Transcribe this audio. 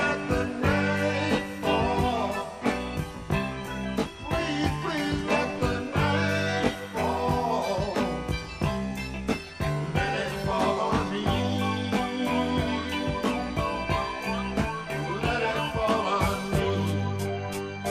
(no speech)